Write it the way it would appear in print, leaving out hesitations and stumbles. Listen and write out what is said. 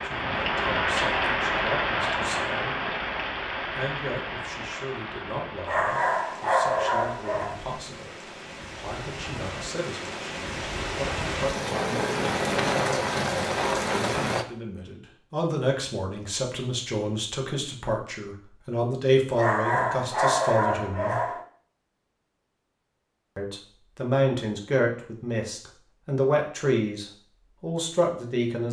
And yet, if she surely did not love him, if such love were impossible, why had she not said as much? What been admitted. On the next morning, Septimus Jones took his departure, and on the day following, Augustus followed him. The mountains girt with mist, and the wet trees, all struck the deacon as